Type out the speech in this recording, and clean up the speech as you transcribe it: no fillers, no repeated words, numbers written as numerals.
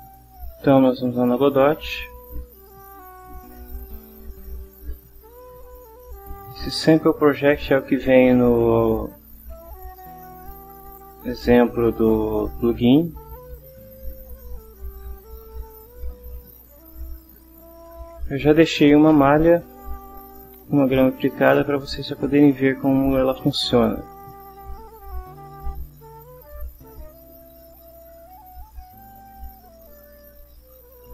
Então nós vamos lá na Godot. Esse Sample Project é o que vem no exemplo do plugin. Eu já deixei uma malha, uma grama aplicada, para vocês já poderem ver como ela funciona.